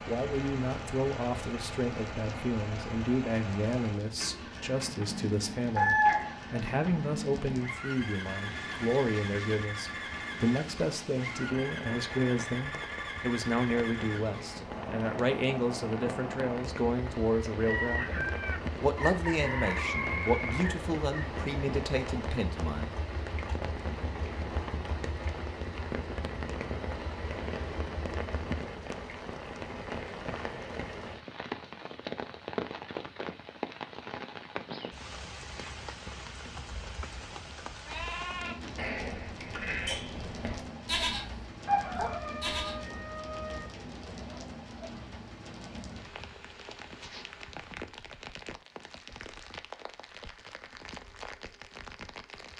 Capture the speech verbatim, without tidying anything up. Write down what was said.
Why will you not throw off the restraint of bad feelings and do magnanimous justice to this family? And having thus opened and freed your mind, glory in their goodness. The next best thing to being as great as them. It was now nearly due west, and at right angles to the different trails going towards the real ground. What lovely animation, what beautiful unpremeditated pantomime.